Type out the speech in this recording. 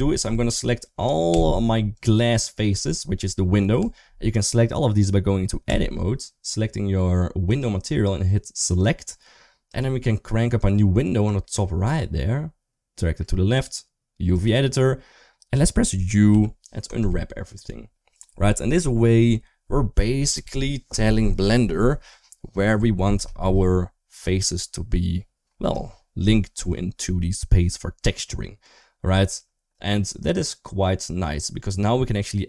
do is I'm going to select all of my glass faces, which is the window. You can select all of these by going to edit mode, selecting your window material and hit select. And then we can crank up a new window on the top right there, drag it to the left, UV editor, and let's press U and unwrap everything. Right, and this way we're basically telling Blender where we want our faces to be, well, linked to in 2D space for texturing, right? And that is quite nice because now we can actually